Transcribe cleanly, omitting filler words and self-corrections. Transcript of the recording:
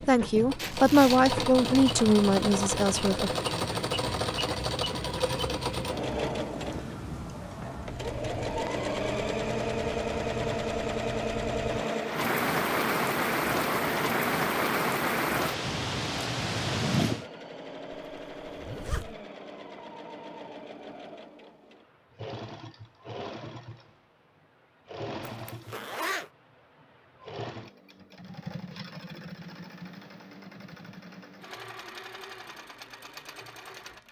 Thank you, but my wife won't need to remind Mrs. Ellsworth of it.